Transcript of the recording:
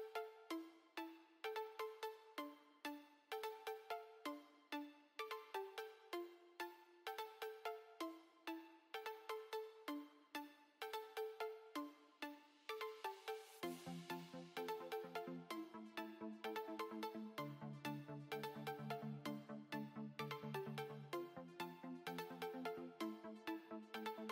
(no speech)